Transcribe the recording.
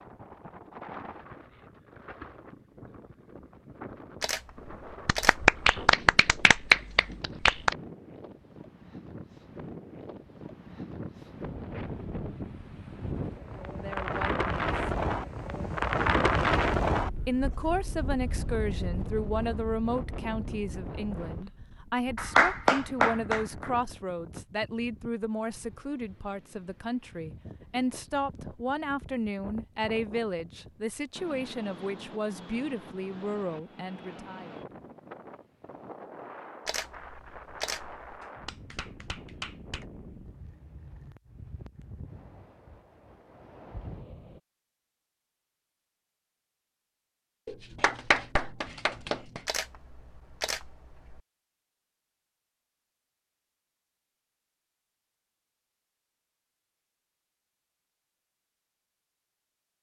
In the course of an excursion through one of the remote counties of England, I had struck into one of those crossroads that lead through the more secluded parts of the country, and stopped one afternoon at a village, the situation of which was beautifully rural and retired.